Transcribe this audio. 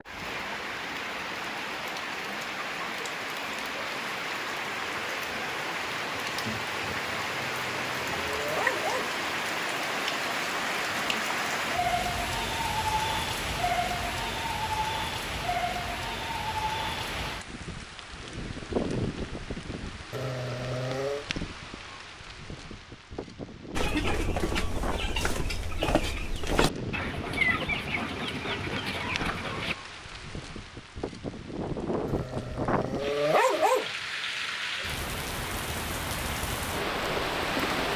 (no speech)